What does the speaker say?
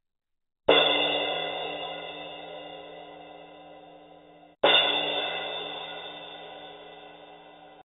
(no speech)